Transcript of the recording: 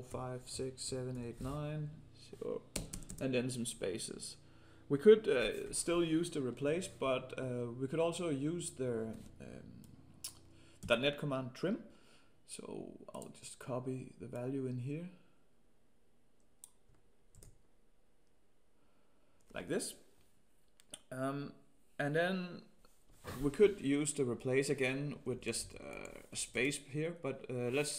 5, 6, 7, 8, 9, so, and then some spaces. We could still use the replace, but we could also use the .NET command trim. So I'll just copy the value in here, like this. And then we could use the replace again with just a space here, but let's